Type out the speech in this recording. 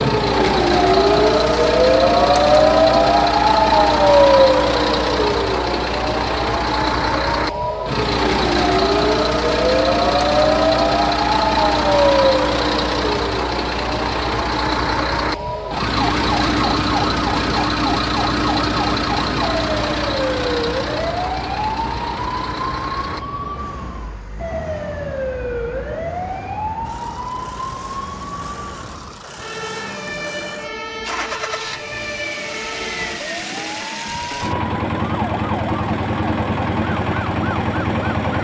(no speech)